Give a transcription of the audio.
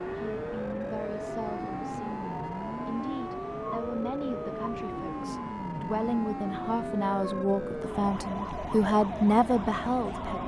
He had been very seldom seen. Indeed, there were many of the country folks, dwelling within half an hour's walk of the fountain, who had never beheld Pegwin.